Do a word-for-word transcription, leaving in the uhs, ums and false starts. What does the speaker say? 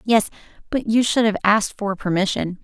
Yes, but you should have asked for permission.